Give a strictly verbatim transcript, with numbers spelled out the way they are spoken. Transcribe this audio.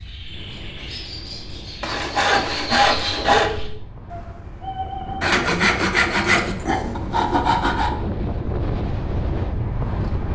(no speech)